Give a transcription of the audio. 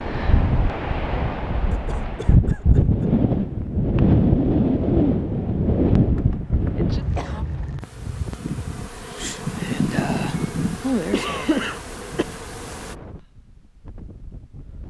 (no speech)